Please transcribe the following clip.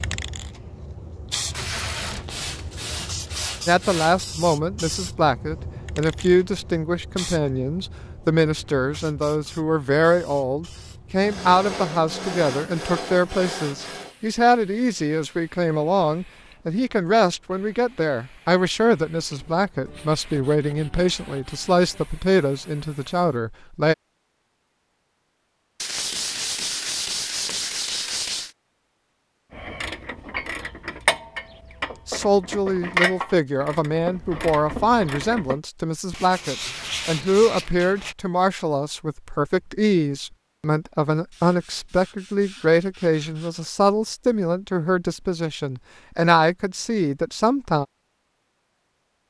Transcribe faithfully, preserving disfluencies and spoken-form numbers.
At the last moment, Missus Blackett and a few distinguished companions, the ministers and those who were very old, came out of the house together and took their places. He's had it easy as we came along, and he can rest when we get there. I was sure that Missus Blackett must be waiting impatiently to slice the potatoes into the chowder. Lay soldierly little figure of a man who bore a fine resemblance to Missus Blackett, and who appeared to marshal us with perfect ease. Of an unexpectedly great occasion was a subtle stimulant to her disposition, and I could see that sometimes